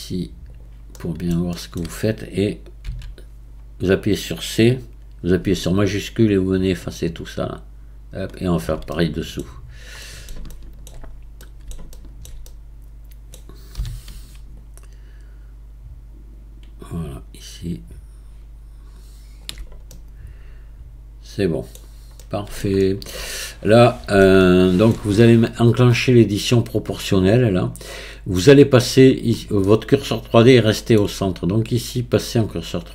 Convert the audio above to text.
ici pour bien voir ce que vous faites, et vous appuyez sur C, vous appuyez sur majuscule et vous venez effacer tout ça. Hop, et on va faire pareil dessous. Voilà, ici. C'est bon. Parfait. Là, donc vous allez enclencher l'édition proportionnelle. Là, vous allez passer votre curseur 3D et rester au centre. Donc ici, passez en curseur